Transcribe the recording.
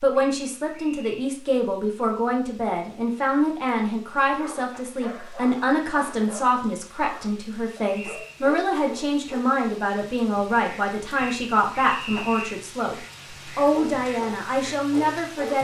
But when she slipped into the east gable before going to bed and found that Anne had cried herself to sleep, an unaccustomed softness crept into her face. Marilla had changed her mind about it being all right by the time she got back from Orchard Slope. Oh, Diana, I shall never forget